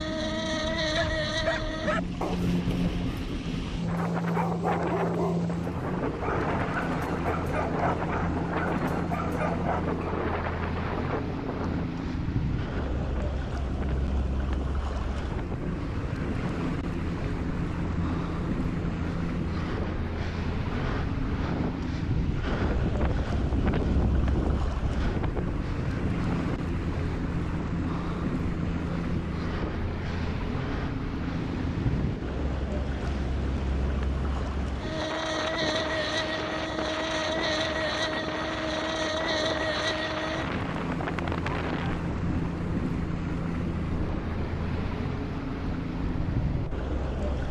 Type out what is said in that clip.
(no speech)